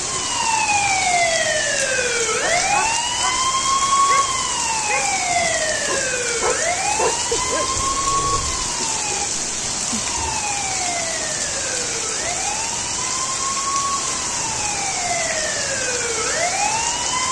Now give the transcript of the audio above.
(no speech)